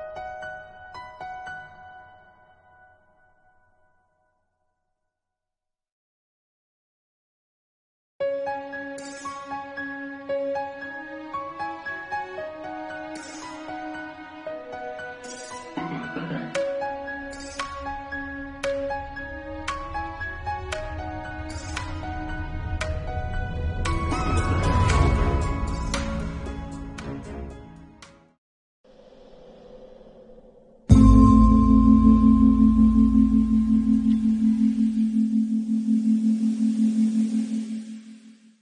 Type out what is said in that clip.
(no speech)